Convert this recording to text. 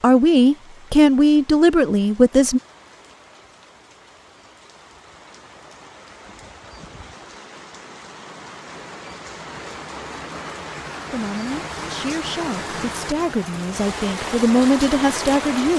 Can we deliberately with this phenomenon? Sheer shock. It staggered me, as I think, for the moment it has staggered you.